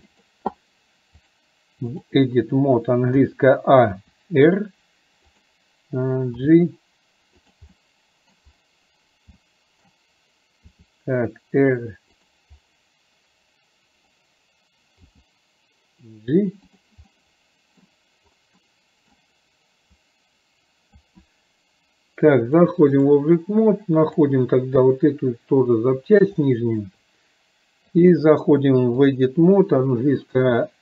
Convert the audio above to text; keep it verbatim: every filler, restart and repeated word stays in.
Edit Mode английская А, R, G, так, R, G, так, заходим в Object Mode, находим тогда вот эту тоже запчасть нижнюю и заходим в Edit Mode английская